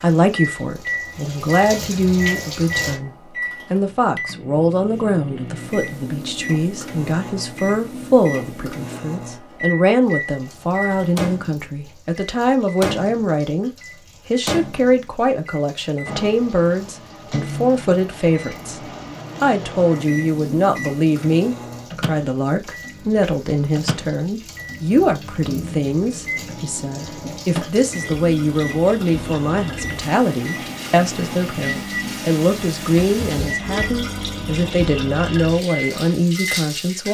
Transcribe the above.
I like you for it, and I'm glad to do a good turn. And the fox rolled on the ground at the foot of the beech trees and got his fur full of the prickly fruits, and ran with them far out into the country. At the time of which I am writing, his ship carried quite a collection of tame birds and four-footed favorites. "I told you you would not believe me," cried the lark, nettled in his turn. "You are pretty things," he said. "If this is the way you reward me for my hospitality," asked as their parent, and looked as green and as happy as if they did not know what an uneasy conscience was.